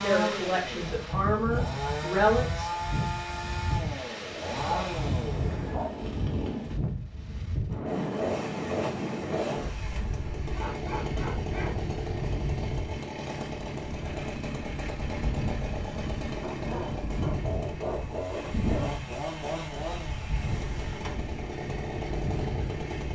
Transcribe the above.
There are collections of armor, relics.